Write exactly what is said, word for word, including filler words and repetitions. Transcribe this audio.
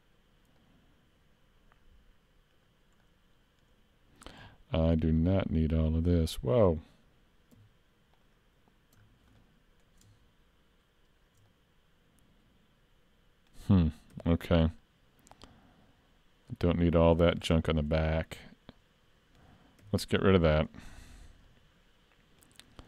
I do not need all of this. Whoa. Hmm. Okay. Don't need all that junk on the back. Let's get rid of that.